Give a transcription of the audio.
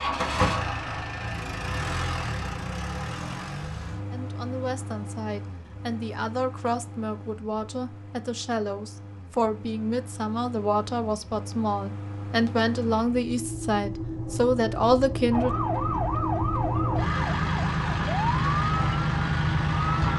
And on the western side, and the other crossed Mirkwood Water at the shallows, for being midsummer the water was but small, and went along the east side, so that all the kindred